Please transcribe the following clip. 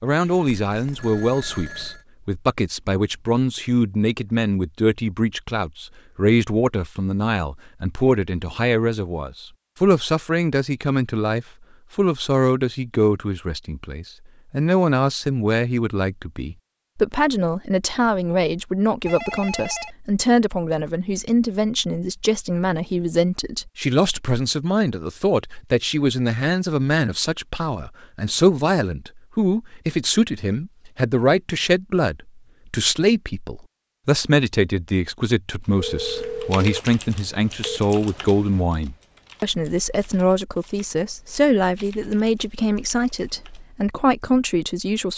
Around all these islands were well sweeps, with buckets by which bronze-hued naked men with dirty breech clouts raised water from the Nile and poured it into higher reservoirs. Full of suffering does he come into life, full of sorrow does he go to his resting place, and no one asks him where he would like to be. But Paganel, in a towering rage, would not give up the contest, and turned upon Glenarvan, whose intervention in this jesting manner he resented. She lost presence of mind at the thought that she was in the hands of a man of such power and so violent, who, if it suited him, had the right to shed blood, to slay people. Thus meditated the exquisite Tutmosis, while he strengthened his anxious soul with golden wine. Of this ethnological thesis, so lively that the Major became excited, and quite contrary to his usual